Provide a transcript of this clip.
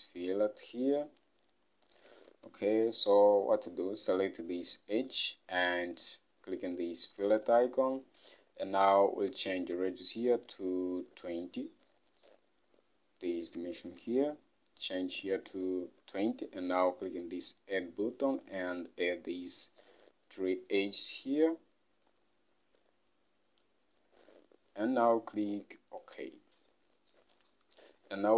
fill it here. Okay, so what to do, select this edge and click on this fillet icon, and now we'll change the radius here to 20. This dimension here, change here to 20, and now click on this add button and add these 3 edges here, and now click OK. And now